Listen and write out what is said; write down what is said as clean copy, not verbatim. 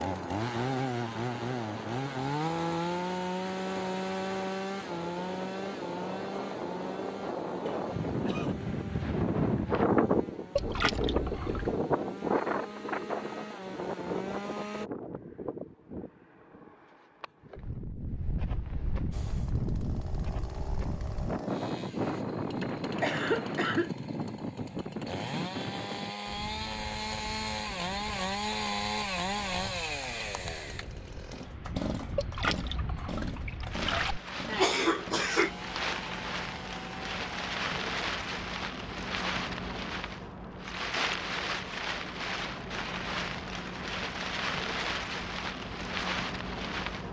(no speech)